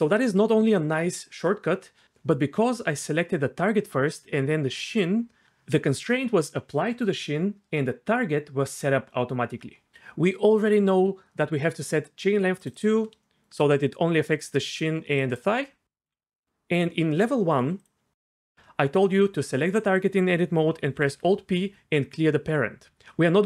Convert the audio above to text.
So that is not only a nice shortcut, but because I selected the target first and then the shin, the constraint was applied to the shin and the target was set up automatically. We already know that we have to set chain length to 2 so that it only affects the shin and the thigh. And in level 1, I told you to select the target in edit mode and press Alt-P and clear the parent. We are not